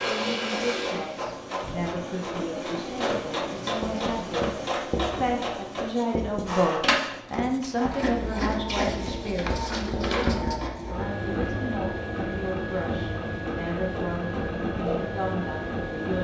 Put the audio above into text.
Presided over both, and something of her housewife experience seemed to bring her with the note of the old brush, never from the